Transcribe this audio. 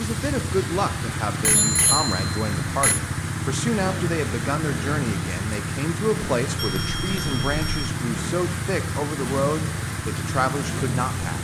It was a bit of good luck to have their new comrade join the party, for soon after they had begun their journey again, they came to a place where the trees and branches grew so thick over the road that the travelers could not pass.